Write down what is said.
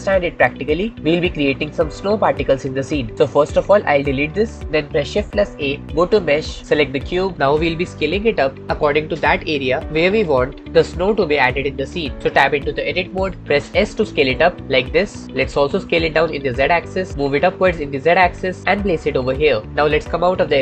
understand it practically, we'll be creating some snow particles in the scene. So first of all, I'll delete this, then press Shift+A, go to Mesh, select the cube. Now we'll be scaling it up according to that area where we want the snow to be added in the scene. So tap into the edit mode, press S to scale it up like this. Let's also scale it down in the Z axis, move it upwards in the Z axis and place it over here. Now let's come out of the